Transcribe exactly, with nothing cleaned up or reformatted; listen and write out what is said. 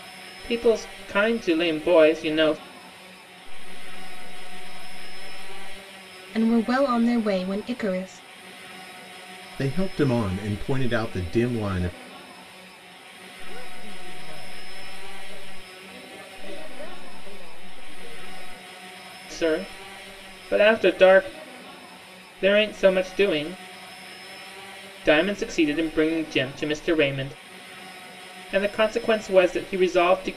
People's kind to lame boys, you know. And were well on their way when Icarus... They helped him on and pointed out the dim line of... Sir, but after dark, there ain't so much doing. Diamond succeeded in bringing Jim to Mister Raymond, and the consequence was that he resolved to